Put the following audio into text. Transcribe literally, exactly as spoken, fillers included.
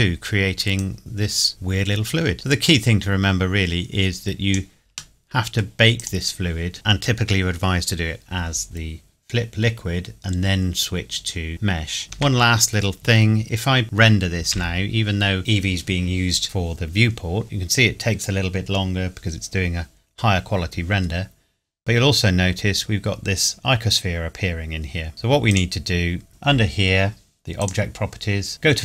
creating this weird little fluid. So the key thing to remember really is that you have to bake this fluid, and typically you're advised to do it as the flip liquid and then switch to mesh. One last little thing, if I render this now, even though Eevee is being used for the viewport, you can see it takes a little bit longer because it's doing a higher quality render. But you'll also notice we've got this icosphere appearing in here. So what we need to do under here, the object properties, go to